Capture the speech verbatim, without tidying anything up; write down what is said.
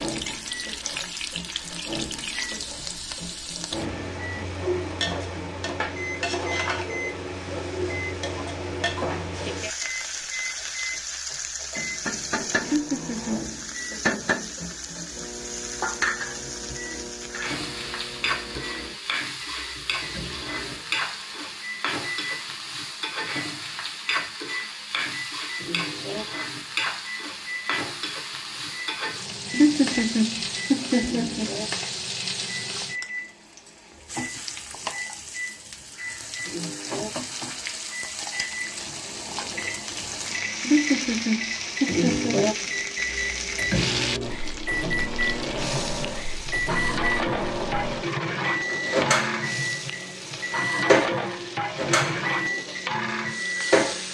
(no speech)